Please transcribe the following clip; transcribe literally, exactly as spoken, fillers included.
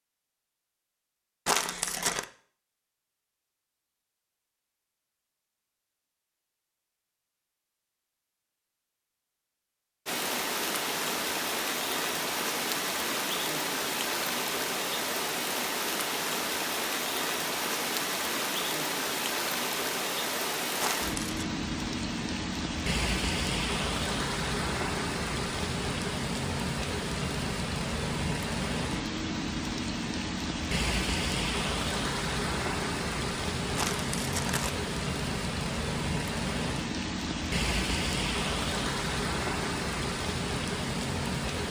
(no speech)